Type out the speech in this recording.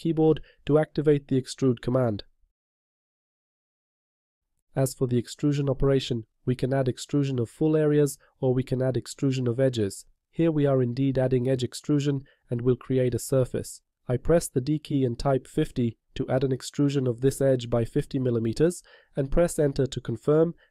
keyboard to activate the extrude command. As for the extrusion operation, we can add extrusion of full areas or we can add extrusion of edges. Here we are indeed adding edge extrusion and will create a surface. I press the D key and type 50 to add an extrusion of this edge by 50 mm and press enter to confirm,